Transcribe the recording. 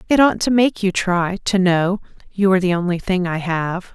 It ought to make you try to know you are the only thing I have.